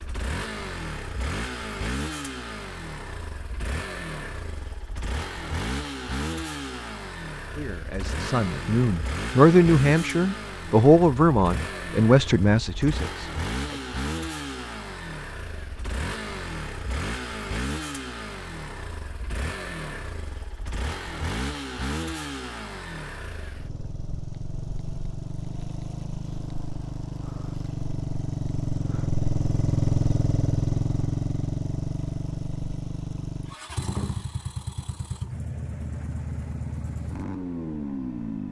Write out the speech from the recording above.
Clear as the sun at noon. Northern New Hampshire, the whole of Vermont, and western Massachusetts.